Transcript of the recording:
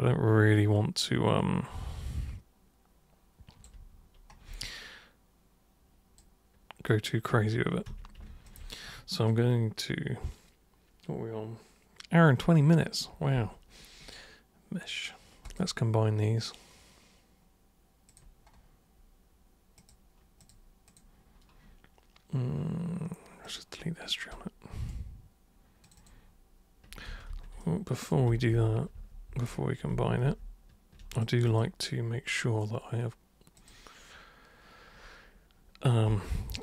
I don't really want to go too crazy with it. So I'm going to, what are we on? Hour and 20 minutes. Wow. Mesh. Let's combine these. Let's just delete the history on it. Well, before we do that, before we combine it, I do like to make sure that I have